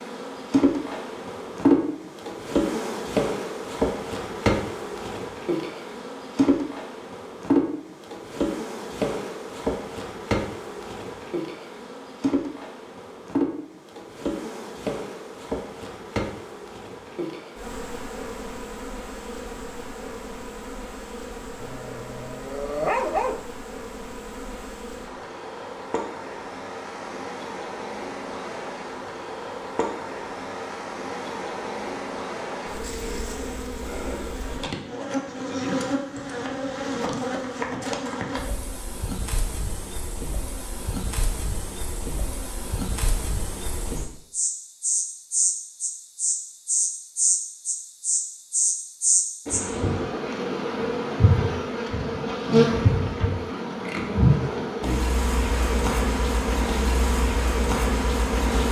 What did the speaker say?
(no speech)